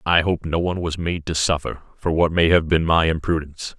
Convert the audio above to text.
I hope no one was made to suffer for what may have been my imprudence.